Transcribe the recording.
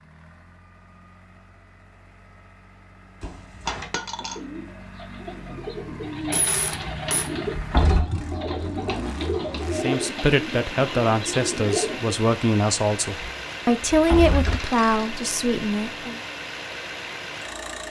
Same spirit that helped our ancestors was working in us also. By tilling it with the plow to sweeten it.